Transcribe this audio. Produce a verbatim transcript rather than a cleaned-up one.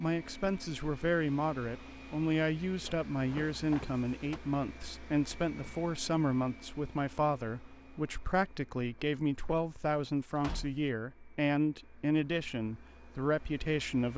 My expenses were very moderate, only I used up my year's income in eight months and spent the four summer months with my father, which practically gave me twelve thousand francs a year and, in addition, the reputation of